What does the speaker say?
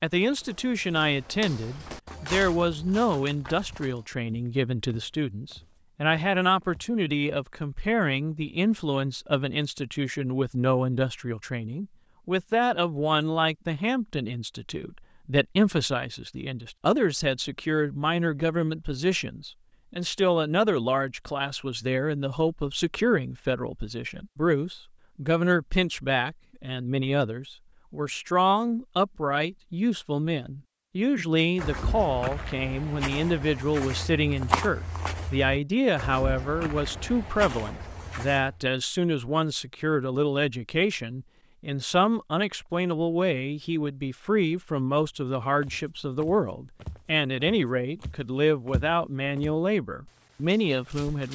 At the institution I attended, there was no industrial training given to the students, and I had an opportunity of comparing the influence of an institution with no industrial training with that of one like the Hampton Institute that emphasizes the industry. Others had secured minor government positions, and still another large class was there in the hope of securing federal position. Bruce, Governor Pinchback, and many others were strong, upright, useful men. Usually the call came when the individual was sitting in church. The idea, however, was too prevalent that as soon as one secured a little education, in some unexplainable way he would be free from most of the hardships of the world, and at any rate could live without manual labor, many of whom had